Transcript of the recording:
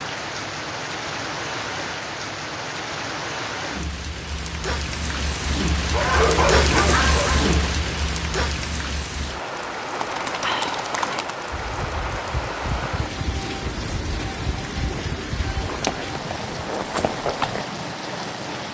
(no speech)